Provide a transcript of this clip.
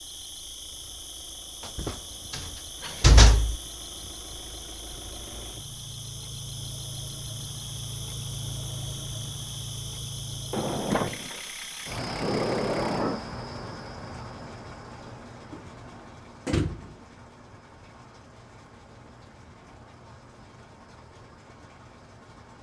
(no speech)